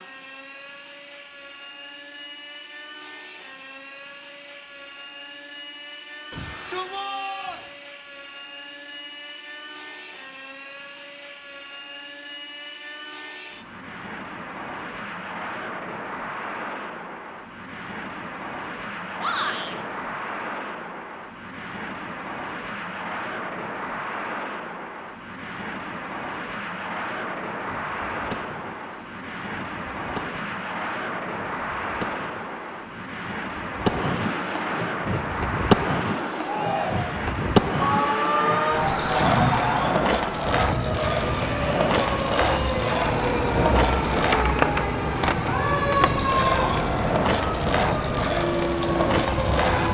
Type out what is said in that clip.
(no speech)